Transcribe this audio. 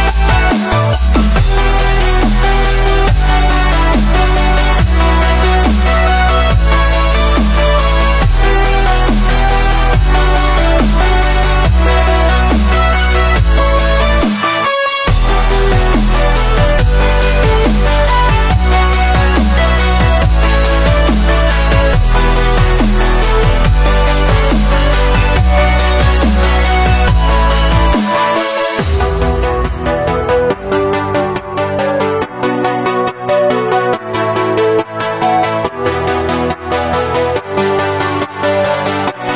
(no speech)